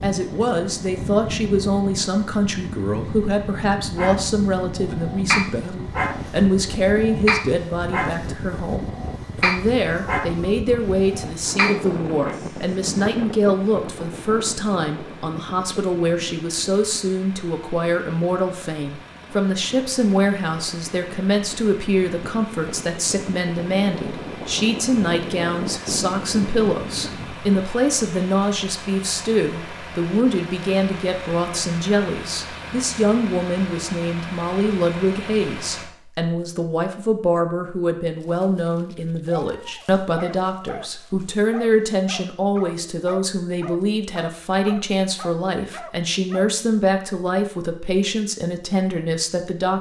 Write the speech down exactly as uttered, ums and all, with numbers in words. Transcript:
As it was, they thought she was only some country girl who had perhaps lost some relative in a recent battle and was carrying his dead body back to her home. From there, they made their way to the seat of the war, and Miss Nightingale looked for the first time on the hospital where she was so soon to acquire immortal fame. From the ships and warehouses there commenced to appear the comforts that sick men demanded: sheets and nightgowns, socks and pillows. In the place of the nauseous beef stew, the wounded began to get broths and jellies. This young woman was named Molly Ludwig Hayes, and was the wife of a barber who had been well known in the village, up by the doctors, who turned their attention always to those whom they believed had a fighting chance for life, and she nursed them back to life with a patience and a tenderness that the doctor